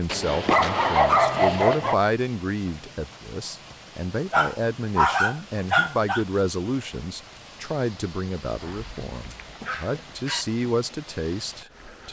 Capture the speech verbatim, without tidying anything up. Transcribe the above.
himself and friends were mortified and grieved at this, and they by admonition, and he by good resolutions, tried to bring about a reform. But to see was to taste,